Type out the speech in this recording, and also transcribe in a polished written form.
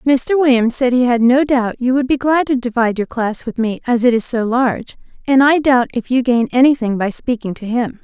Mr. Williams said he had no doubt you would be glad to divide your class with me, as it is so large, and I doubt if you gain anything by speaking to him.